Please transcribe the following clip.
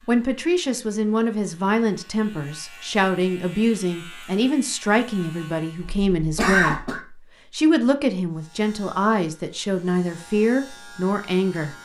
When Patricius was in one of his violent tempers, shouting, abusing, and even striking everybody who came in his way, she would look at him with gentle eyes that showed neither fear nor anger.